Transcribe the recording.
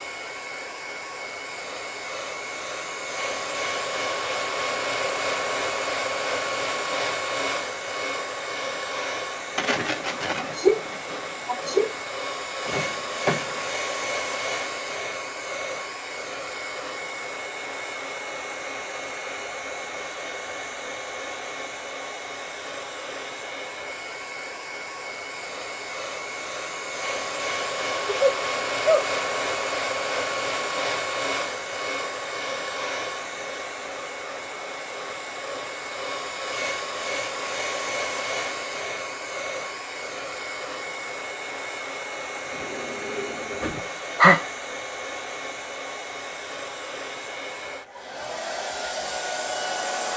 (no speech)